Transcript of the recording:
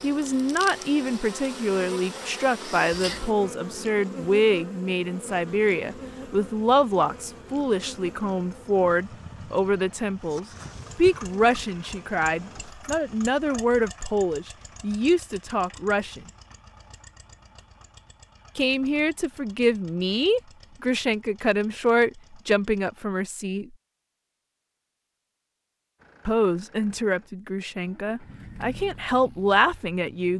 He was not even particularly struck by the Pole's absurd wig made in Siberia, with love locks foolishly combed forward over the temples. "Speak Russian," she cried. "Not another word of Polish. You used to talk Russian." "Came here to forgive me?" Grushenka cut him short, jumping up from her seat. "Pose," interrupted Grushenka. "I can't help laughing at you.